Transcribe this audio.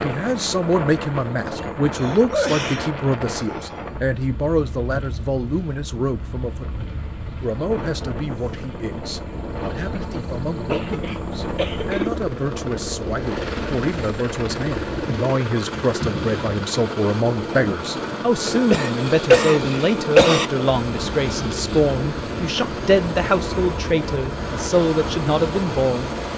He has someone make him a mask, which looks like the Keeper of the Seals, and he borrows the latter's voluminous robe from a footman. Rameau has to be what he is, a happy thief among wealthy thieves, and not a virtuous swaggerer, or even a virtuous man, gnawing his crust of bread by himself or among beggars. How soon, and better so than later, after long disgrace and scorn, you shot dead the household traitor, a soul that should not have been born.